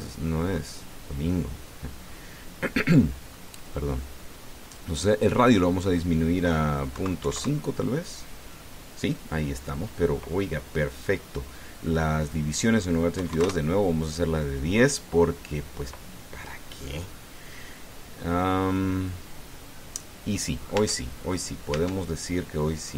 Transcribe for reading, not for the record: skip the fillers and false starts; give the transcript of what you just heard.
no es domingo. Perdón. Entonces el radio lo vamos a disminuir a 0.5 tal vez. Sí, ahí estamos, pero oiga, perfecto. Las divisiones en lugar de 32, de nuevo vamos a hacer la de 10 porque pues ¿para qué? Y sí, hoy sí podemos decir que hoy sí